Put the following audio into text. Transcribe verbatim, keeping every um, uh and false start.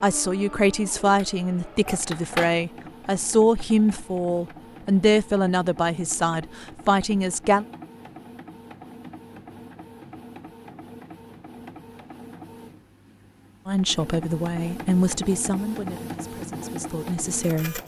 I saw Eucrates fighting in the thickest of the fray. I saw him fall, and there fell another by his side, fighting as gal- wine shop over the way, and was to be summoned whenever his presence was thought necessary.